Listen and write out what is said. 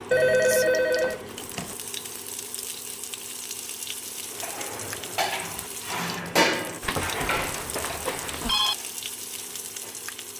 (no speech)